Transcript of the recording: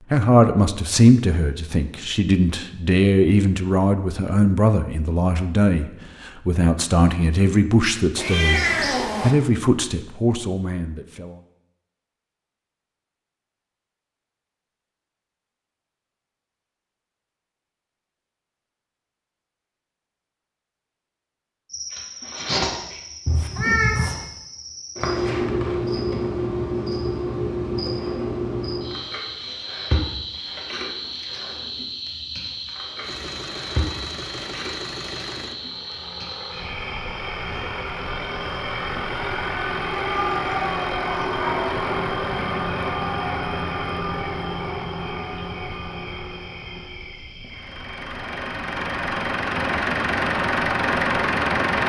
How hard it must have seemed to her to think she didn't dare even to ride with her own brother in the light of day, without starting at every bush that stirred, at every footstep, horse or man, that fell on.